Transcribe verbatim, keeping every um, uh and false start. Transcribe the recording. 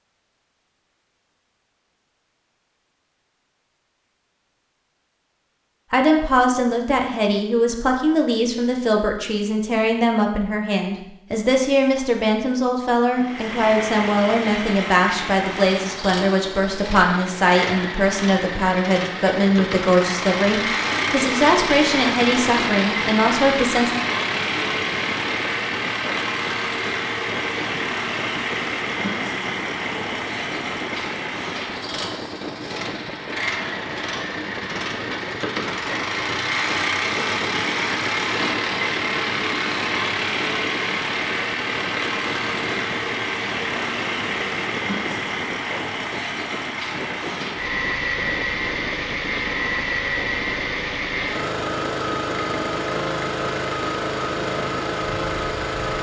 Adam paused and looked at Hetty, who was plucking the leaves from the filbert trees and tearing them up in her hand. "Is this here Mister Bantam's old feller?" inquired Sam Weller, nothing abashed by the blaze of splendor which burst upon his sight in the person of the powder-headed footman with the gorgeous livery. His exasperation at Hetty's suffering, and also at the sense